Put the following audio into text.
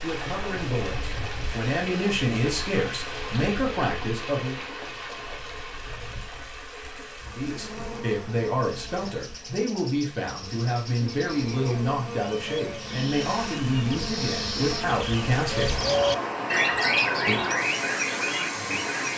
With covering bullets. When ammunition is scarce, make a practice of these. If they are of spelter, they will be found to have been very little knocked out of shape and may often be used again without recasting.